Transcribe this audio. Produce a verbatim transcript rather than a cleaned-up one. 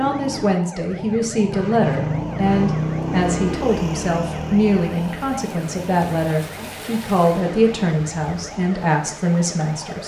On this Wednesday he received a letter, and, as he told himself, merely in consequence of that letter, he called at the attorney's house and asked for Miss Masters.